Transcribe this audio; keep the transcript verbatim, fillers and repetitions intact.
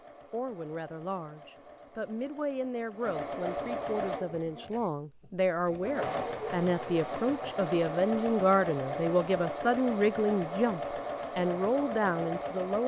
or when rather large, but midway in their growth, when three-quarters of an inch long, they are wary, and at the approach of the avenging gardener they will give a sudden wriggling jump, and roll down into the lower